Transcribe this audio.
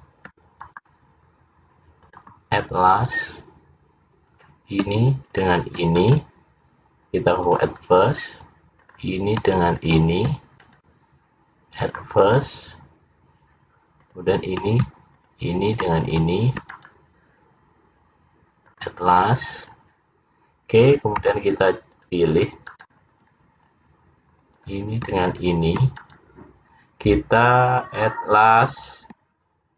last, ini dengan ini kita hubung at first, ini dengan ini at first, kemudian ini dengan ini at last. Oke, kemudian kita pilih ini dengan ini, kita at last